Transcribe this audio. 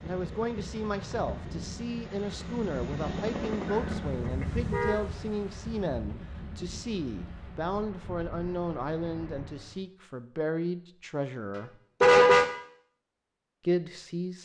I was going to see myself, to sea in a schooner with a piping boatswain and pig-tailed singing seamen, to sea, bound for an unknown island and to seek for buried treasure. Good seas.